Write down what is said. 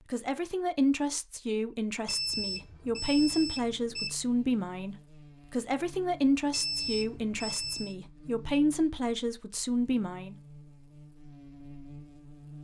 Because everything that interests you interests me. Your pains and pleasures would soon be mine. Because everything that interests you interests me. Your pains and pleasures would soon be mine.